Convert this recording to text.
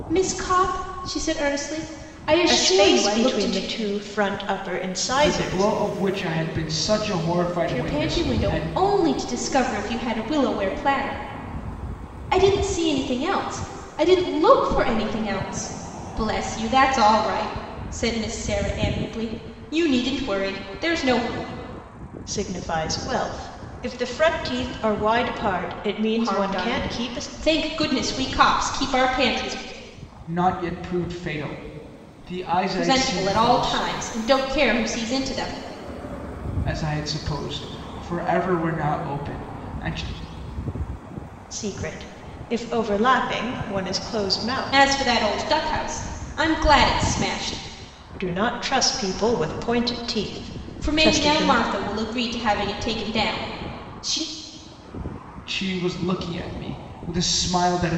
Miss Cobb, she said earnestly, I assure you I looked between the two front, upper incisors. The blow of which I had been such a horrified witness. Your pantry window, only to discover if you had a willow-ware platter. I didn't see anything else. I didn't look for anything else. Bless you, that's all right, said Miss Sarah amiably. You needn't worry. There's no... Signifies wealth. If the front teeth are wide apart, it means one can't keep a... Thank goodness we cops keep our pantries... Not yet proved fatal. The eyes presentable at all times, and don't care who sees into them. As I had supposed, forever were now open, and... Secret. If overlapping, one is closed-mouthed. As for that old duck house, I'm glad it's smashed. Do not trust people with pointed teeth. For maybe now Martha will agree to having it taken down. She was looking at me with a smile that